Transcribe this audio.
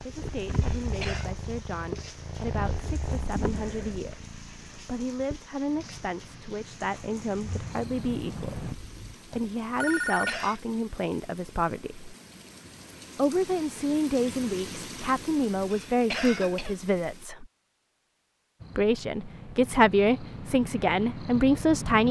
His estate had been raided by Sir John at about 600 to 700 a year, but he lived at an expense to which that income could hardly be equal, and he had himself often complained of his poverty. Over the ensuing days and weeks, Captain Nemo was very frugal with his visits. Gets heavier, sinks again, and brings those tiny